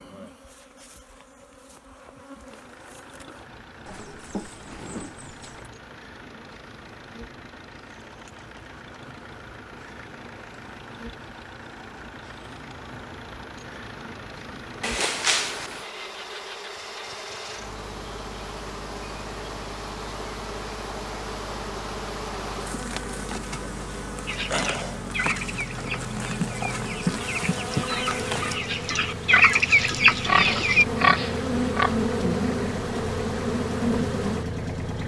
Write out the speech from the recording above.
(no speech)